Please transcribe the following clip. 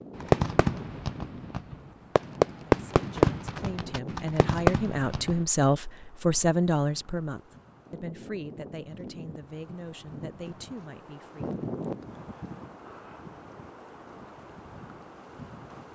st. john's claimed him and had hired him out to himself for $7 per month. He had been freed that they entertained the vague notion that they too might be freed.